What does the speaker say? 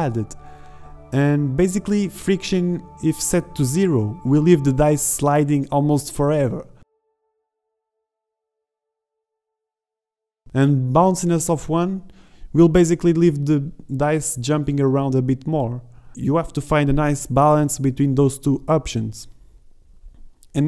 added. And basically friction, if set to 0, will leave the dice sliding almost forever. And bounciness of 1 will basically leave the dice jumping around a bit more. You have to find a nice balance between those two options. And